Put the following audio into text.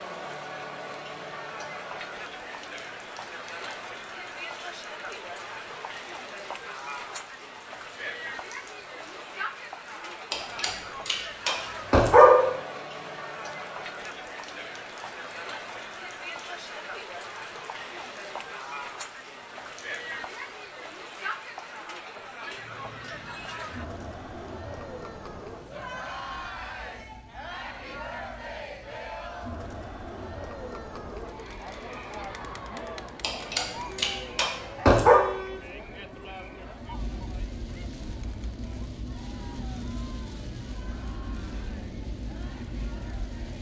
(no speech)